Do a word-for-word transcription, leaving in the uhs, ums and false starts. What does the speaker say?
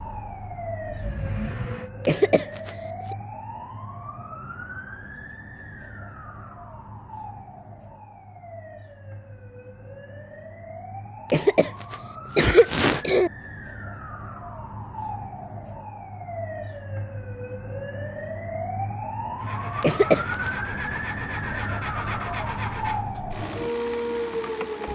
(no speech)